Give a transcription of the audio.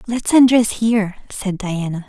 "Let's undress here," said Diana.